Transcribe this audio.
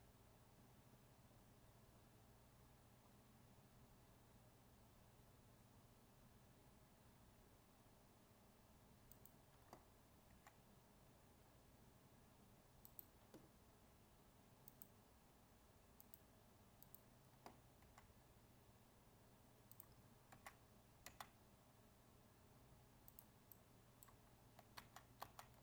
(no speech)